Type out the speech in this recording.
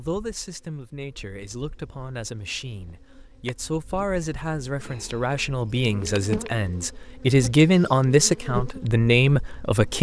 Although this system of nature is looked upon as a machine, yet so far as it has reference to rational beings as its ends, it is given on this account the name of a king.